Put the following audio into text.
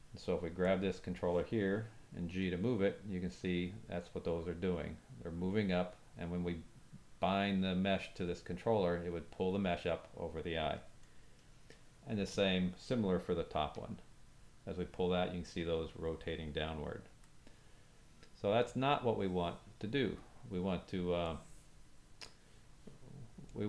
So if we grab this controller here and G to move it, you can see that's what those are doing. They're moving up, and when we bind the mesh to this controller, it would pull the mesh up over the eye. And the same, similar for the top one. As we pull that, you can see those rotating downward. So that's not what we want to do. We want to